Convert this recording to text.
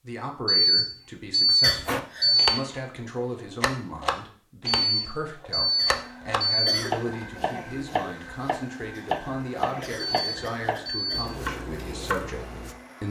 The operator, to be successful, must have control of his own mind, be in perfect health, and have the ability to keep his mind concentrated upon the object he desires to accomplish with his subject.